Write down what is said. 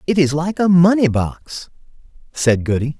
It is like a money box," said Goody.